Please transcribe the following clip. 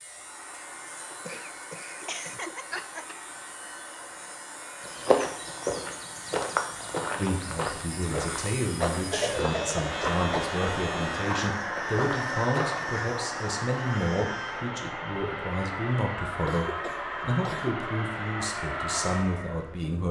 Google as a tail in which some plant is worthy of imitation, there will be found perhaps as many more which it will advise you not to follow. I hope it will prove useful to some without being